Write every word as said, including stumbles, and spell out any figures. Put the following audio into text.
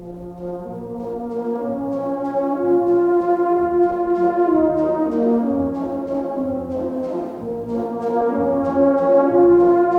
(no speech)